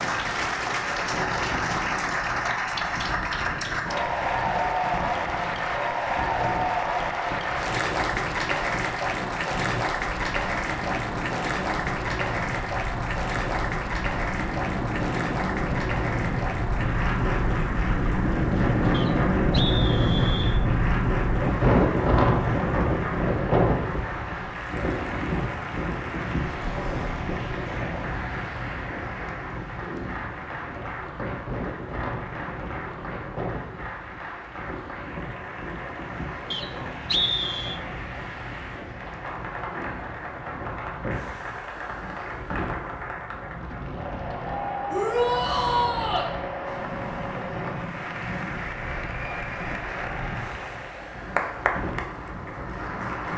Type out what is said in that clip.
(no speech)